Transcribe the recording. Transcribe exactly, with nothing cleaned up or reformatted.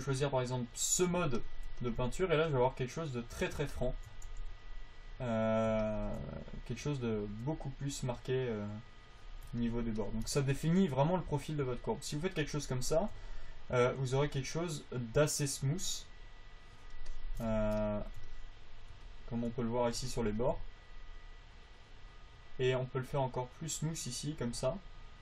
choisir par exemple ce mode de peinture et là je vais avoir quelque chose de très très franc. Euh, quelque chose de beaucoup plus marqué euh, au niveau des bords. Donc ça définit vraiment le profil de votre courbe. Si vous faites quelque chose comme ça, euh, vous aurez quelque chose d'assez smooth, euh, comme on peut le voir ici sur les bords. Et on peut le faire encore plus smooth ici, comme ça.